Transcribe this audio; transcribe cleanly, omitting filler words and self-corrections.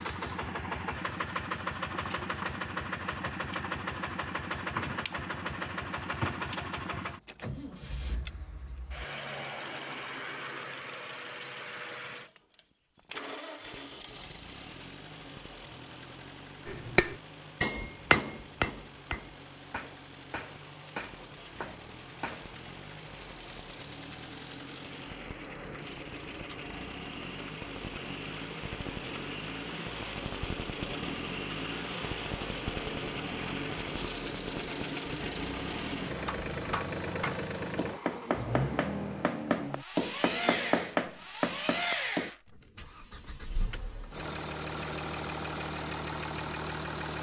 (no speech)